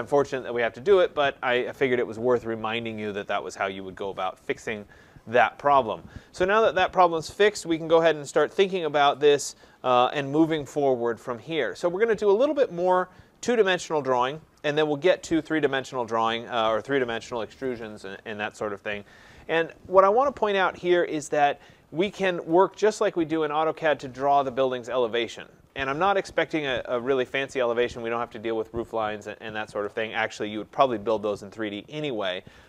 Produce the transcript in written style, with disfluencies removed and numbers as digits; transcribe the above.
unfortunate that we have to do it, but I figured it was worth reminding you that that was how you would go about fixing that problem. So now that that problem's fixed, we can go ahead and start thinking about this and moving forward from here. So we're going to do a little bit more two-dimensional drawing, and then we'll get to three-dimensional drawing or three-dimensional extrusions and that sort of thing. And what I want to point out here is that we can work just like we do in AutoCAD to draw the building's elevation. And I'm not expecting a really fancy elevation. We don't have to deal with roof lines and that sort of thing. Actually, you would probably build those in 3D anyway.